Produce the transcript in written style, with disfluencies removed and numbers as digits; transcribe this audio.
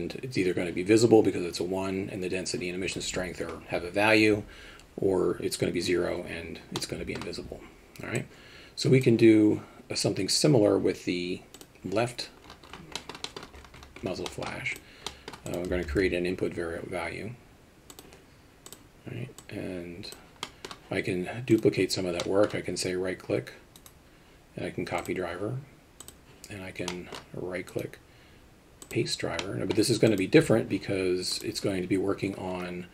it's either going to be visible because it's a 1 and the density and emission strength have a value, or it's going to be 0 and it's going to be invisible. All right, so we can do something similar with the left muzzle flash. We're going to create an input value. All right, and I can duplicate some of that work. I can say right click, and I can copy driver, and I can right click, paste driver. But this is going to be different because it's going to be working on